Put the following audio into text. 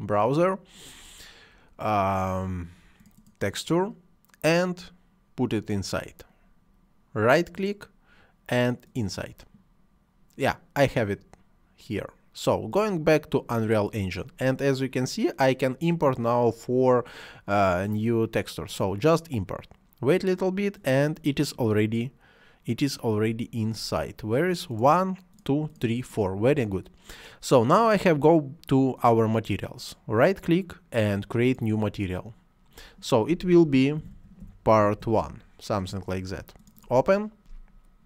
browser, texture, and put it inside. Right click and inside. Yeah, I have it here. So going back to Unreal Engine, and as you can see, I can import now 4 new textures. So just import. Wait a little bit, and it is already inside. Where is 1, 2, 3, 4? Very good. So now I have go to our materials. Right click and create new material. So it will be part 1, something like that. Open.